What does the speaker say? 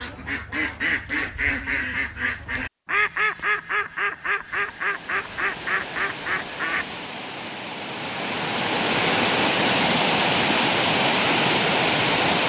(no speech)